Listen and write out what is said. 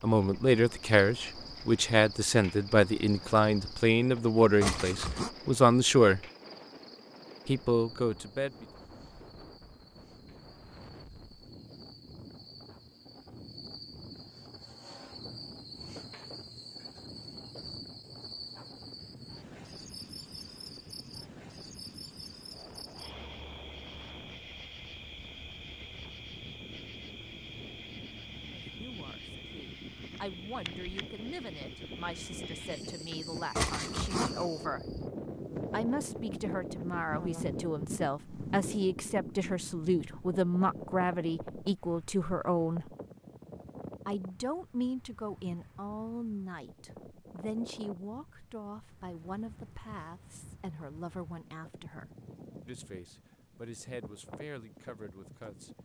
A moment later, the carriage, which had descended by the inclined plane of the watering place, was on the shore. People go to bed. I wonder you can live in it, my sister said to me the last time she was over. I must speak to her tomorrow, he said to himself, as he accepted her salute with a mock gravity equal to her own. I don't mean to go in all night. Then she walked off by one of the paths, and her lover went after her. His face, but his head was fairly covered with cuts.